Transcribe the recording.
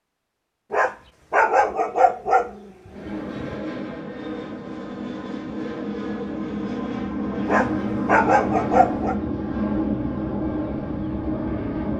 (no speech)